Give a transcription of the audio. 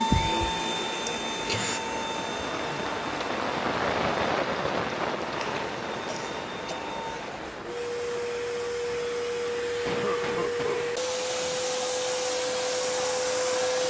(no speech)